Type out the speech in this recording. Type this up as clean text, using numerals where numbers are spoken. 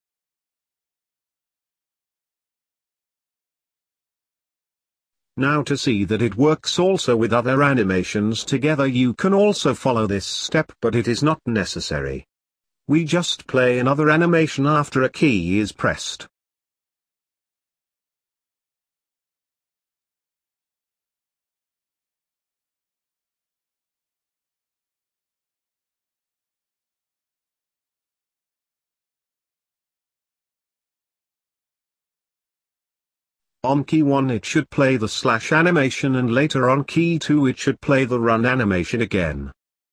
Now to see that it works also with other animations together, you can also follow this step, but it is not necessary. We just play another animation after a key is pressed. On key 1 it should play the slash animation, and later on key 2 it should play the run animation again.